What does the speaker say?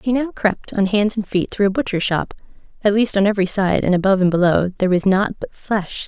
He now crept on hands and feet through a butcher's shop. At least on every side and above and below there was naught but flesh,